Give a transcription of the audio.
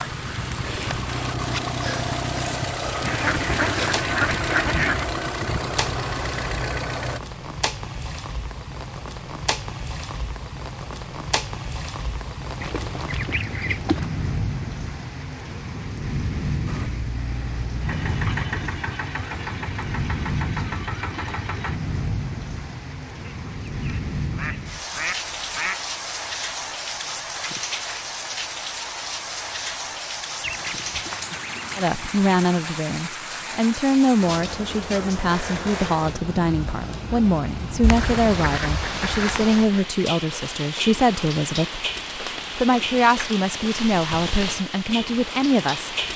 Up and ran out of the room, and returned no more till she heard them passing through the hall to the dining parlour. One morning, soon after their arrival, as she was sitting with her 2 elder sisters, she said to Elizabeth: "But my curiosity must be to know how a person unconnected with any of us